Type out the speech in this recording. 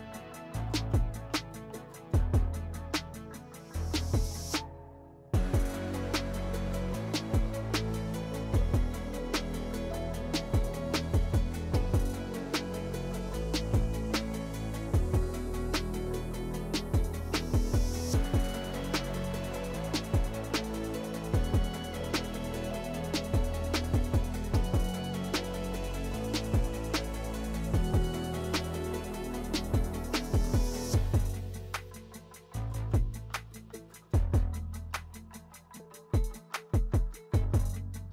(no speech)